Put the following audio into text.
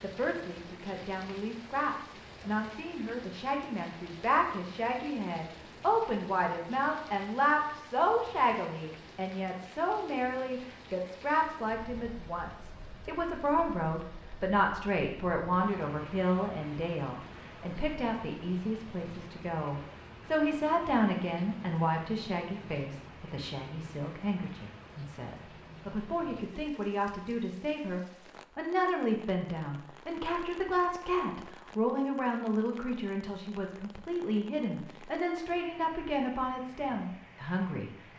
The first was to cut down the leaf grass. Not seeing her, the Shaggy Man threw back his shaggy head, opened wide his mouth, and laughed so shaggily, and yet so merrily, that Scraps liked him at once. It was a broad road, but not straight, for it wandered over hill and dale, and picked out the easiest places to go. So he sat down again and wiped his shaggy face with a shaggy silk handkerchief, and said, but before he could think what he ought to do to save her, another leaf bent down and captured the glass cat, rolling around the little creature until she was completely hidden, and then straightened up again upon its stem. Hungry